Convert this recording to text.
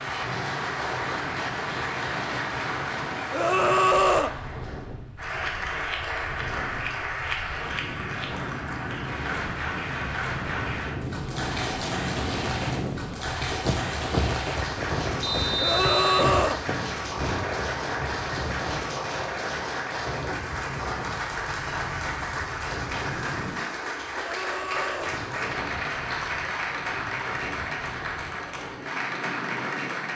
(no speech)